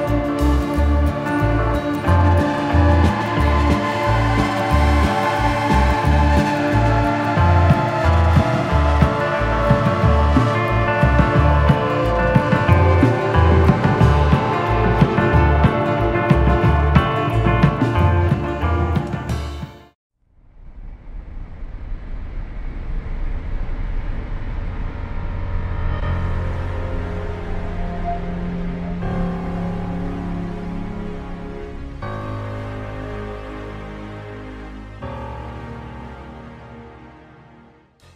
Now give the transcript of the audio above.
(no speech)